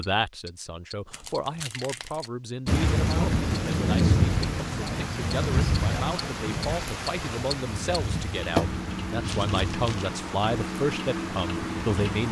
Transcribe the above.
"That," said Sancho, "for I have more proverbs in me than a mouth, and when I speak they come so thick together into my mouth that they fall to fighting among themselves to get out. That's why my tongue lets fly the first that come, though they may